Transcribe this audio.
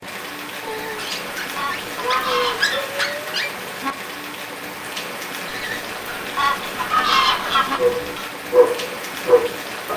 (no speech)